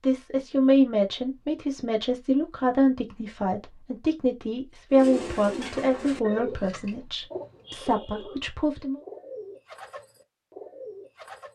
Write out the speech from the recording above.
This, as you may imagine, made His Majesty look rather undignified, and dignity is very important to every royal personage. Supper, which proved